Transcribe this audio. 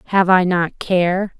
Have I not care?